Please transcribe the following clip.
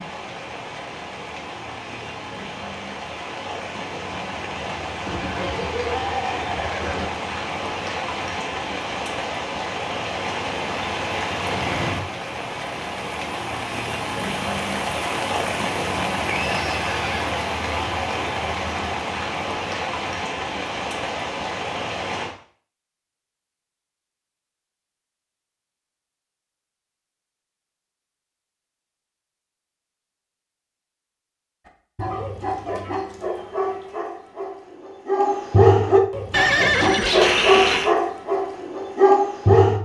(no speech)